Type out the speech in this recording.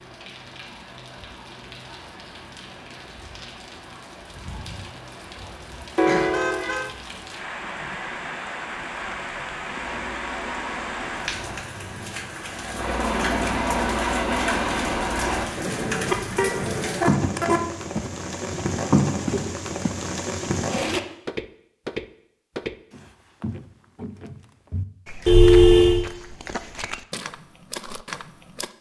(no speech)